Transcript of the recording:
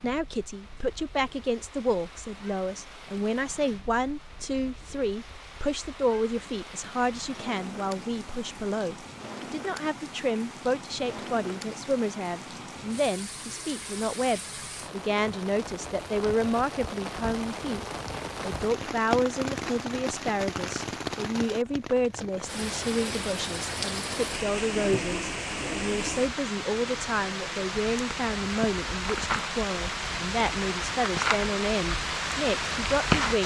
"Now, Kitty, put your back against the wall," said Lois, "and when I say 1, 2, 3, push the door with your feet as hard as you can while we push below." He did not have the trim, boat-shaped body that swimmers have, and then his feet were not webbed. He began to notice that they were remarkably home feet. They built bowers in the feathery asparagus. They knew every bird's nest in the syringa bushes and the thick elder roses. And they were so busy all the time that they rarely found a moment in which to quarrel, and that made his feathers stand on end. Next, he dropped his wings